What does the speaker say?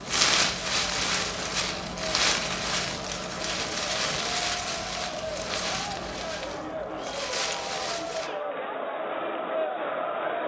(no speech)